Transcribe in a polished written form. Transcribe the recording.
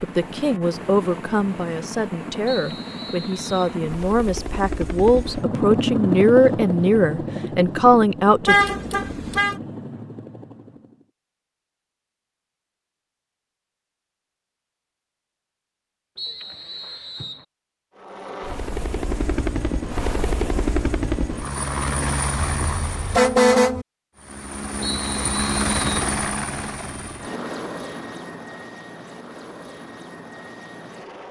But the king was overcome by a sudden terror when he saw the enormous pack of wolves approaching nearer and nearer and calling out to